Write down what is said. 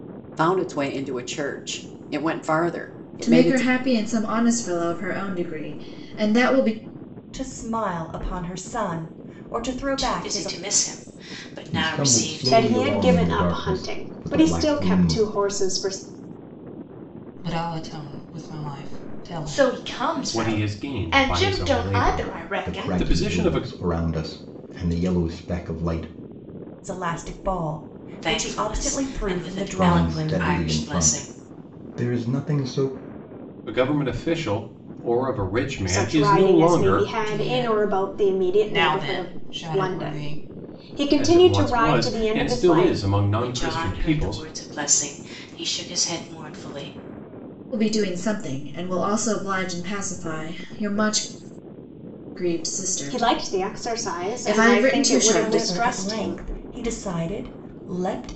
found its way into a church. It went farther. To make her happy in some honest fellow of her own degree, and that will be to smile upon her son, or to throw back his to miss him, but now received that he had given up hunting, but he still kept 2 horses for. But I'll atone with my life. Tell him. So he comes. What he has gained. And Jim don't either, I reckon. The position of around us, and the yellow speck of light. It's elastic ball, which he obstinately proved in the drawing room. Irish blessing. There is nothing so. A government official or of a rich man such is no longer as may be had in or about the immediate neighborhood of London. He continued to ride to the end of his life. And still is among non-Christian people. Words of blessing. He shook his head mournfully. We'll be doing something, and will also oblige and pacify your much grieved sister. He liked the exercise, if and I had written too sharp, distressed him. He decided, leapt